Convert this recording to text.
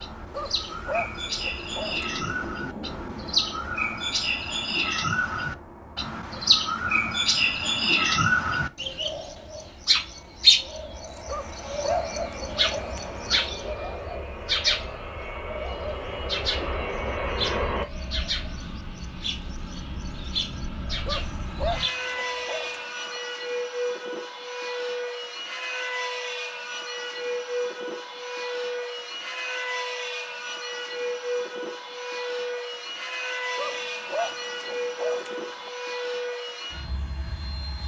(no speech)